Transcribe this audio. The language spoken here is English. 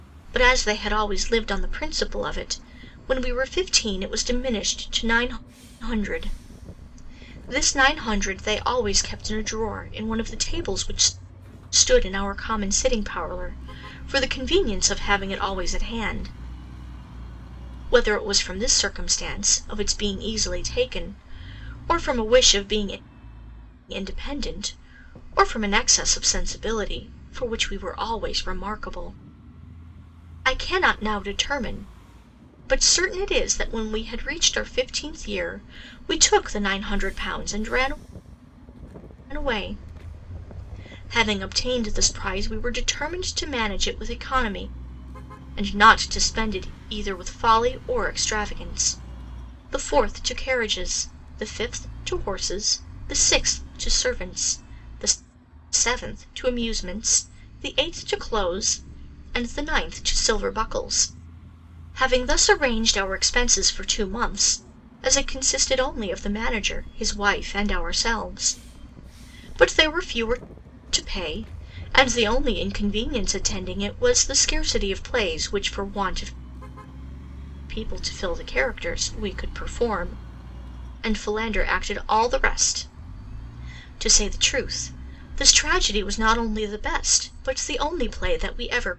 But as they had always lived on the principle of it, when we were 15 it was diminished to 900. This 900 they always kept in a drawer in one of the tables which stood in our common sitting parlour, for the convenience of having it always at hand. Whether it was from this circumstance of its being easily taken, or from a wish of being independent, or from an excess of sensibility, for which we were always remarkable, I cannot now determine, but certain it is that when we had reached our 15th year we took the 900 pounds and ran away. Having obtained this prize, we were determined to manage it with economy, and not to spend it either with folly or extravagance. The 4th to carriages, the 5th to horses, the 6th to servants, the 7th to amusements, the 8th to clothes, and the 9th to silver buckles. Having thus arranged our expenses for 2 months, as it consisted only of the manager, his wife, and ourselves, but there were fewer to pay, and the only inconvenience attending it was the scarcity of plays which, for want of people to fill the characters, we could perform, and Philander acted all the rest. To say the truth, this tragedy was not only the best, but the only play that we ever